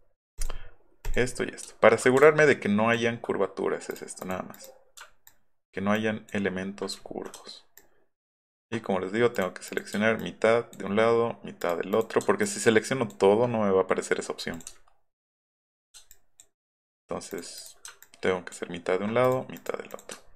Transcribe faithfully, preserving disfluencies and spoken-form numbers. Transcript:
Esto y esto. Para asegurarme de que no hayan curvaturas es esto nada más. Que no hayan elementos curvos. Y como les digo, tengo que seleccionar mitad de un lado, mitad del otro, porque si selecciono todo no me va a aparecer esa opción. Entonces tengo que hacer mitad de un lado, mitad del otro.